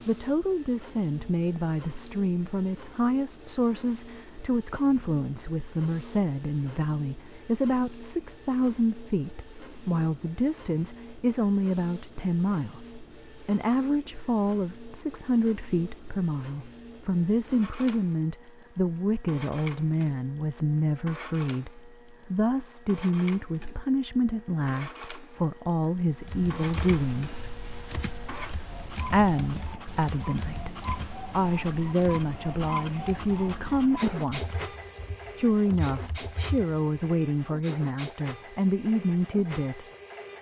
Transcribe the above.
The total descent made by the stream from its highest sources to its confluence with the Merced in the valley is about 6,000 feet, while the distance is only about 10 miles, an average fall of 600 feet per mile. From this imprisonment the wicked old man was never freed. Thus did he meet with punishment at last for all his evil doings. "And," added the knight, "I shall be very much obliged if you will come at once." Sure enough, Shiro was waiting for his master and the evening tidbit.